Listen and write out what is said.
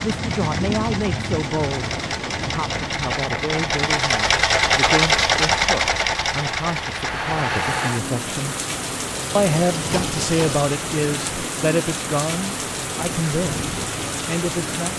Mr. John, may I make so bold? Hopkins held out a very dirty hand. The gamester took, unconscious of the cause of this new affection. All I have got to say about it is that if it's gone, I can bear it. And if it's not